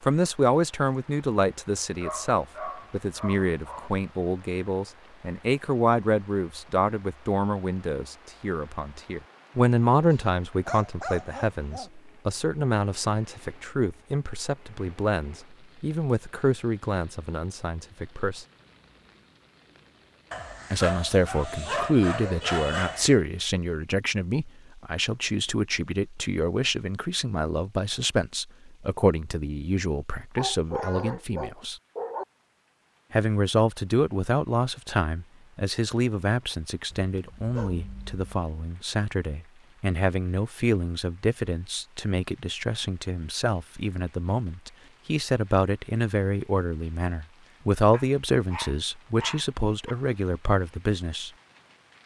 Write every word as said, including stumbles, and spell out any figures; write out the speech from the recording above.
From this we always turn with new delight to the city itself, with its myriad of quaint old gables and acre-wide red roofs dotted with dormer windows, tier upon tier. When in modern times we contemplate the heavens, a certain amount of scientific truth imperceptibly blends, even with the cursory glance of an unscientific person. As I must therefore conclude that you are not serious in your rejection of me, I shall choose to attribute it to your wish of increasing my love by suspense, according to the usual practice of elegant females. Having resolved to do it without loss of time, as his leave of absence extended only to the following Saturday, and having no feelings of diffidence to make it distressing to himself even at the moment, he set about it in a very orderly manner, with all the observances which he supposed a regular part of the business.